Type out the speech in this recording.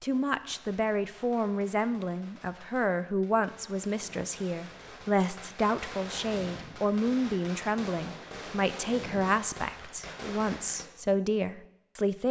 Too much the buried form resembling Of her who once was mistress here, Lest doubtful shade, or moonbeam trembling, Might take her aspect, once so dear.